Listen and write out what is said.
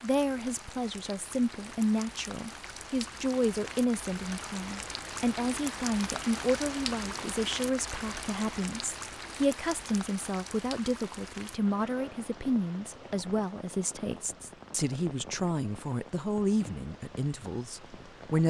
There his pleasures are simple and natural, his joys are innocent and calm, and as he finds that an orderly life is the surest path to happiness, he accustoms himself without difficulty to moderate his opinions as well as his tastes. He was trying for it the whole evening at intervals, whenever